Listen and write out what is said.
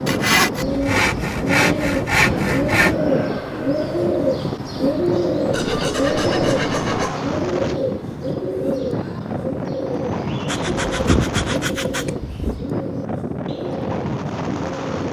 (no speech)